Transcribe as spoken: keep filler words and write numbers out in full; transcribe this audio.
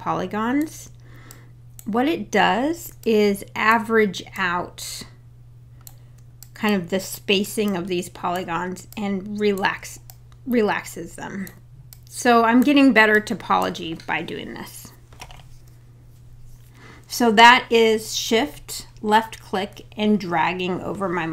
polygons, what it does is average out kind of the spacing of these polygons and relax relaxes them. So I'm getting better topology by doing this. So that is shift, left click, and dragging over my